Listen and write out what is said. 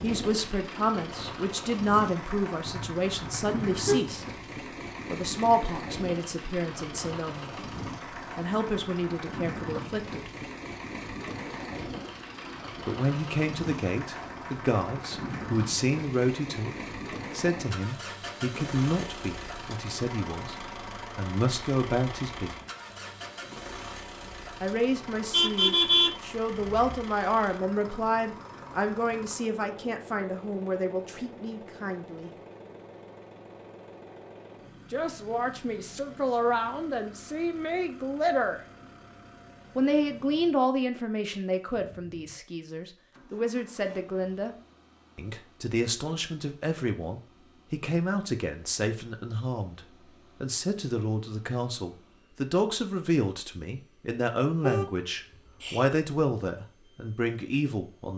These whispered comments, which did not improve our situation, suddenly ceased, for the smallpox made its appearance in Senonia, and helpers were needed to care for the afflicted. But when he came to the gate, the guards, who had seen the road he took, said to him he could not be what he said he was, and must go about his business. I raised my sleeve, showed the welt on my arm, and replied, "I'm going to see if I can't find a home where they will treat me kindly." "Just watch me circle around and see me glitter." When they had gleaned all the information they could from these Skeezers, the Wizard said to Glinda, to the astonishment of everyone, he came out again safe and unharmed, and said to the Lord of the Castle, "The dogs have revealed to me, in their own language, why they dwell there and bring evil on